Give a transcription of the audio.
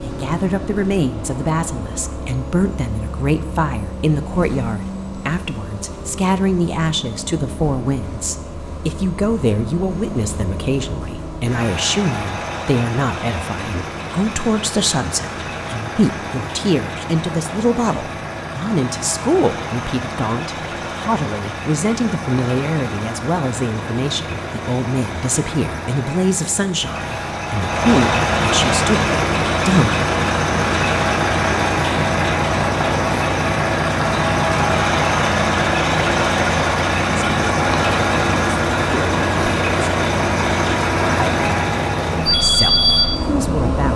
He gathered up the remains of the basilisk and burnt them in a great fire in the courtyard, afterwards scattering the ashes to the 4 winds. If you go there, you will witness them occasionally, and I assure you, they are not edifying. Go towards the sunset and weep your tears into this little bottle. On into school, repeated Gaunt. Haughtily, resenting the familiarity as well as the information, the old man disappeared in a blaze of sunshine, and the queen, as she stood there, dumb.